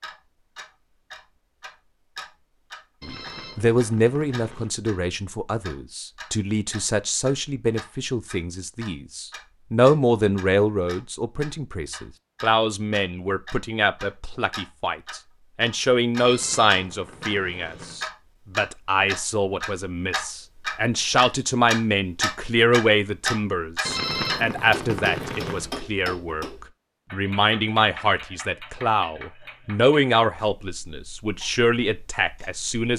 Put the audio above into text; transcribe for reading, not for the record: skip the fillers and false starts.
There was never enough consideration for others to lead to such socially beneficial things as these. No more than railroads or printing presses. Klau's men were putting up a plucky fight and showing no signs of fearing us. But I saw what was amiss and shouted to my men to clear away the timbers, and after that it was clear work, reminding my hearties that Klau, knowing our helplessness, would surely attack as soon as